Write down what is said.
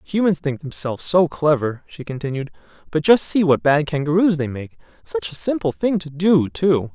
Humans think themselves so clever, she continued, but just see what bad kangaroos they make. Such a simple thing to do, too.